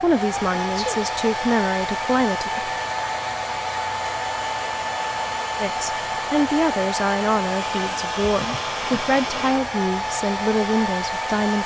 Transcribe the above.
One of these monuments is to commemorate a calamity. And the others are in honor of deeds of war, with red-tiled roofs and little windows with diamond